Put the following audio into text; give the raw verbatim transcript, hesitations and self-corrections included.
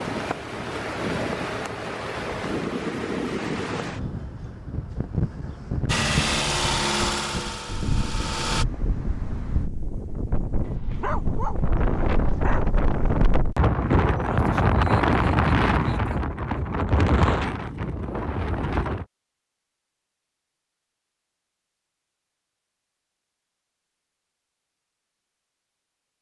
(no speech)